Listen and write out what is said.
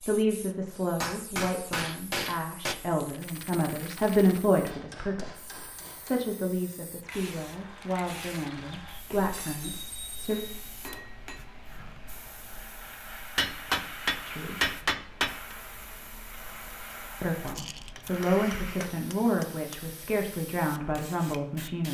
believes that the sloes, white thorn, ash, elder, and some others have been employed for this purpose, such as the leaves of the speedwell, wild veranda, blackcurrant, butterfly, the low and persistent roar of which was scarcely drowned by the rumble of machinery.